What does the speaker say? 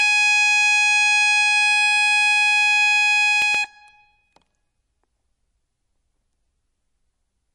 (no speech)